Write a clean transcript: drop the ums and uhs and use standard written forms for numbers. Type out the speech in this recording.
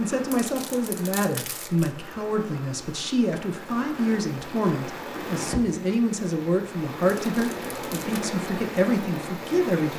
and said to myself, what does it matter in my cowardliness? But she, after 5 years in torment, as soon as anyone says a word from the heart to her, it makes her forget everything, forgive everything.